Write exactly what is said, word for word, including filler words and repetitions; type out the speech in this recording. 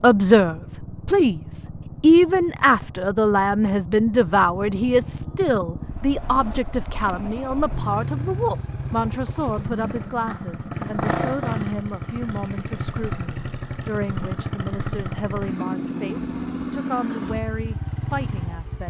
Observe, please. Even after the lamb has been devoured, he is still the object of calumny on the part of the wolf." Montresor put up his glasses and bestowed on him a few moments of scrutiny, during which the Minister's heavily marked face took on the wary, fighting aspect